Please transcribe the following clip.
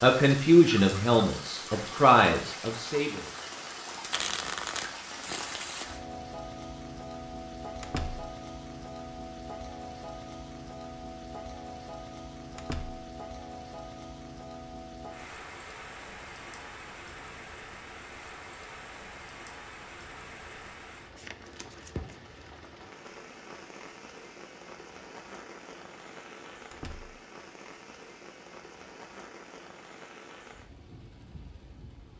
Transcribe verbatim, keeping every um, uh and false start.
A confusion of helmets, of cries, of sabers.